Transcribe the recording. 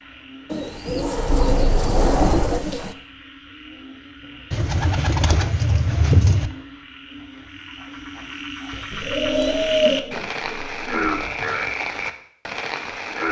(no speech)